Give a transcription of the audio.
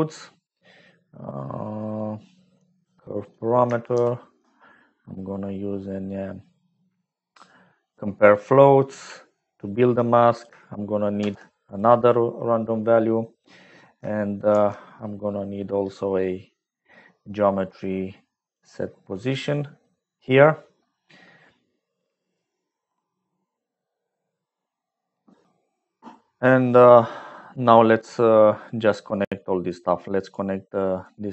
curve parameter. I'm gonna use an compare floats to build a mask. I'm gonna need another random value, and I'm gonna need also a geometry set position here. And now let's just connect all this stuff. Let's connect this